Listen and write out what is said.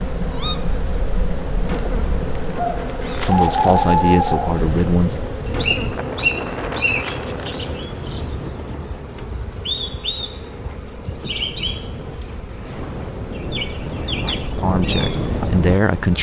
From those false ideas so hard to rid ones. Armchair. And there I